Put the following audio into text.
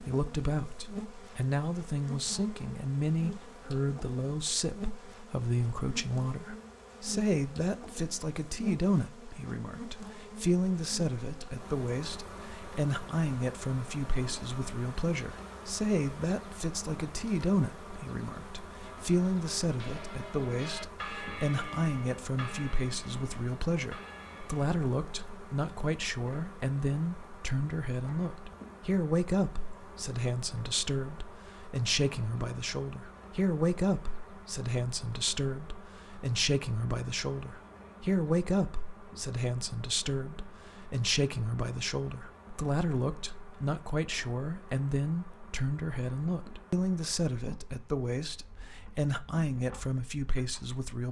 They looked about, and now the thing was sinking, and Minnie heard the low sip of the encroaching water. "Say, that fits like a tea, don't it?" he remarked, feeling the set of it at the waist and eyeing it from a few paces with real pleasure. "Say, that fits like a tea, don't it?" he remarked, feeling the set of it at the waist and eyeing it from a few paces with real pleasure. The latter looked, not quite sure, and then turned her head and looked. "Here, wake up," said Hansen, disturbed, and shaking her by the shoulder. "Here, wake up," said Hansen, disturbed, and shaking her by the shoulder. "Here, wake up," said Hansen, disturbed, and shaking her by the shoulder. The latter looked, not quite sure, and then turned her head and looked, feeling the set of it at the waist and eyeing it from a few paces with real